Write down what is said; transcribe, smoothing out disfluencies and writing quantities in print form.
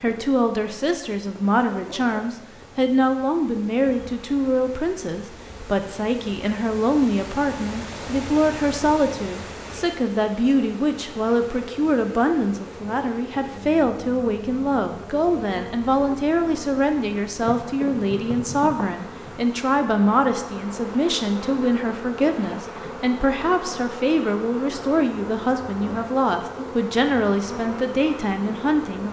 Her 2 elder sisters of moderate charms had now long been married to 2 royal princes, but Psyche, in her lonely apartment, deplored her solitude, sick of that beauty which, while it procured abundance of flattery, had failed to awaken love. Go then, and voluntarily surrender yourself to your lady and sovereign, and try by modesty and submission to win her forgiveness, and perhaps her favor will restore you the husband you have lost, who generally spent the daytime in hunting